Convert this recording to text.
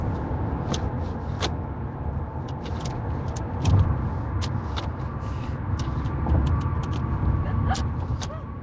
(no speech)